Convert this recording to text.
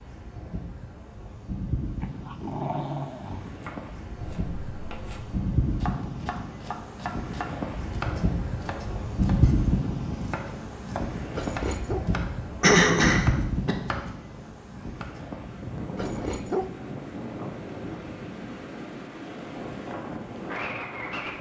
(no speech)